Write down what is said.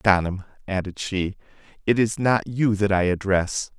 Ganem, added she, it is not you that I address.